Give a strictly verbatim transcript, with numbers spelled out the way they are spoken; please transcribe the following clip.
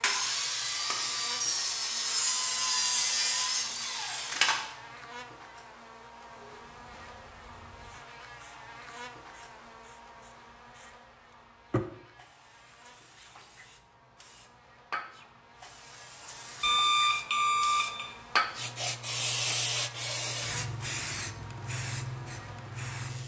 (no speech)